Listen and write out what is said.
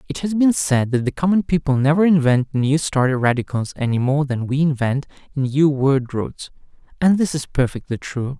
It has been said that the common people never invent new starter radicals any more than we invent new word roots. And this is perfectly true.